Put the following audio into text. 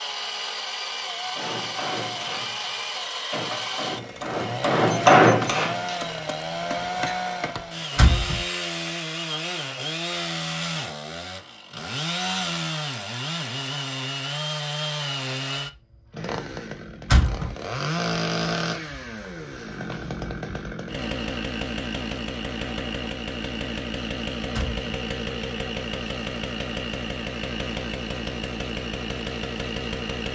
(no speech)